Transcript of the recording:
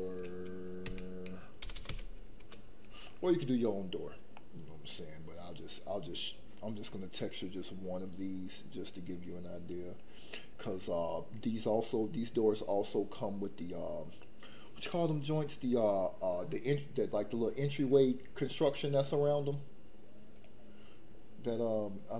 Or you can do your own door. You know what I'm saying? But I'm just gonna texture just one of these just to give you an idea, because these doors also come with the what you call them joints, the like the little entryway construction that's around them. That I